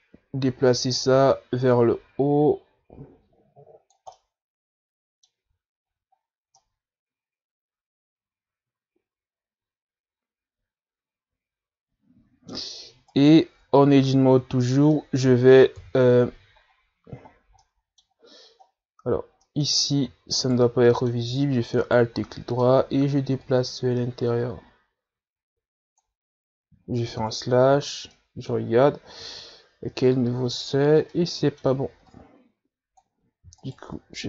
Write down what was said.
déplacer ça vers le haut. Et en edit mode toujours, je vais alors ici ça ne doit pas être visible, je fais Alt et clic droit et je déplace vers l'intérieur. Je fais un slash, je regarde quel niveau c'est et c'est pas bon. Du coup je